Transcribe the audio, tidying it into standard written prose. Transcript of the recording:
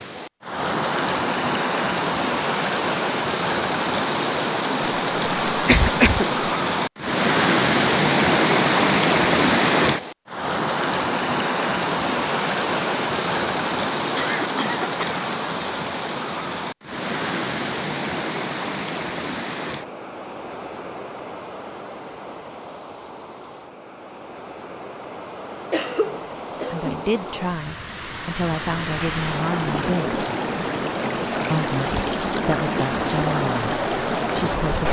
And I did try, until I found I did more harm than good. Countess, that was less generalized. She spoke of